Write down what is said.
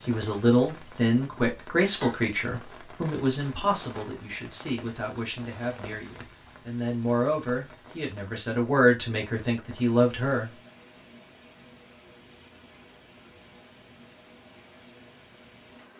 He was a little, thin, quick, graceful creature, whom it was impossible that you should see without wishing to have near you; and then, moreover, he had never said a word to make her think that he loved her.